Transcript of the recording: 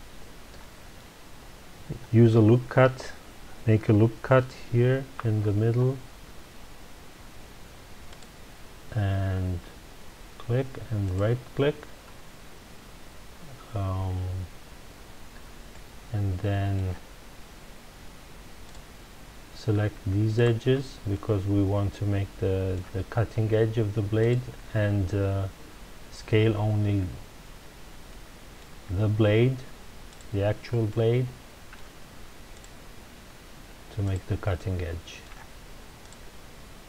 use a loop cut, make a loop cut here in the middle, and click and right click, and then select these edges because we want to make the cutting edge of the blade, and scale only the blade, the actual blade, to make the cutting edge.